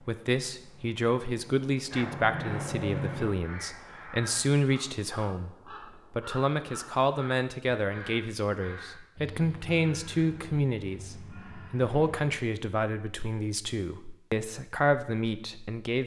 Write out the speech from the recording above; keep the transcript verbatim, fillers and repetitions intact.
With this, he drove his goodly steeds back to the city of the Pylians, and soon reached his home. But Telemachus called the men together and gave his orders. It contains two communities, and the whole country is divided between these two. He carved the meat and gave